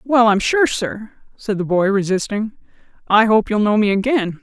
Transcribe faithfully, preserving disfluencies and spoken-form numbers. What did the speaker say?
"Well, I'm sure, sir," said the boy, resisting. "I hope you'll know me again."